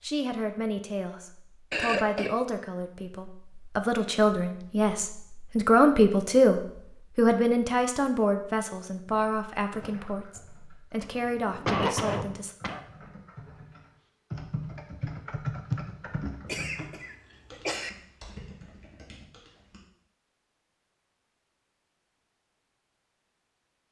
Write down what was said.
She had heard many tales, told by the older colored people, of little children, yes, and grown people too, who had been enticed on board vessels in far-off African ports and carried off to be sold into slavery.